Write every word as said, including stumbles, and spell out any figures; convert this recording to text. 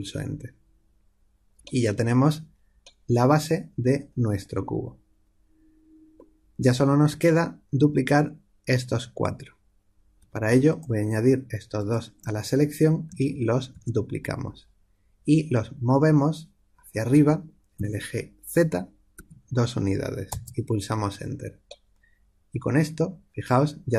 pulso Enter. Y ya tenemos la base de nuestro cubo. Ya solo nos queda duplicar estos cuatro. Para ello voy a añadir estos dos a la selección y los duplicamos. Y los movemos hacia arriba en el eje Z dos unidades y pulsamos Enter. Y con esto, fijaos, ya